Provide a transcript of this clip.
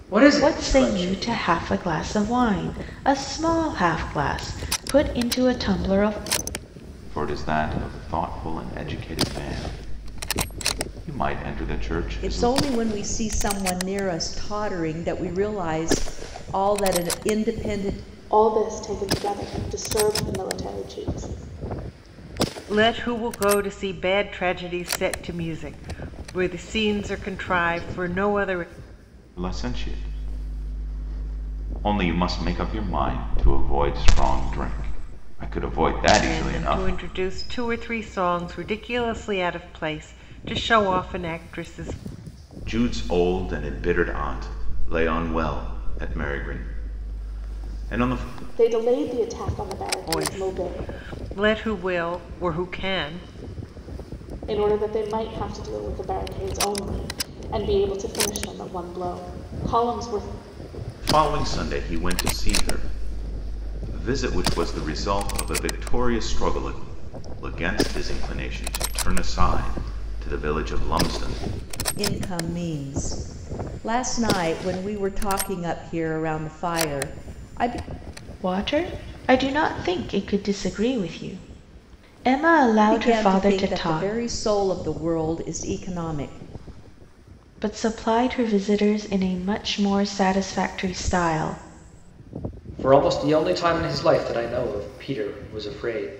What is it? What say you to half a glass of wine? A small half glass, put into a tumbler of... For it is that of a thoughtful and educated man. You might enter the church. It's only when we see someone near us tottering that we realize all that an independent... All this taken together disturbed the military chiefs. Let who will go to see bad tragedies set to music, where the scenes are contrived for no other... Licentiate. Only you must make up your mind to avoid strong drink. I could avoid that easily enough. To introduce 2 or 3 songs ridiculously out of place to show off an actress's... Jude's old and embittered aunt lay unwell at Marygreen. And on the... They delayed the attack on the barricades Mobile. Let who will, or who can. In order that they might have to deal with the barricades only, and be able to finish them at one blow. Collingsworth... Following Sunday, he went to see her. A visit which was the result of a victorious struggle against his inclination to turn aside to the village of Lumsden. Income means. Last night, when we were talking up here around the fire, Water? I do not think it could disagree with you. Emma allowed her father to talk. The very soul of the world is economic. But supplied her visitors in a much more satisfactory style. For almost the only time in his life that I know of, Peter was afraid.